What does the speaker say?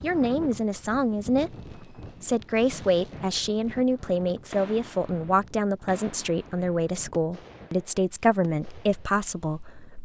"Your name is in a song, isn't it?" said Grace Waite as she and her new playmate Sylvia Fulton walked down the pleasant street on their way to school. The United States government, if possible,